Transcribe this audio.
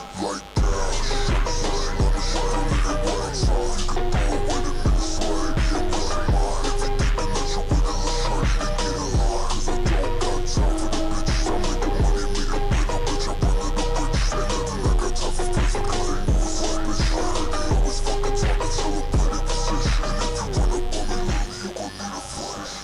(no speech)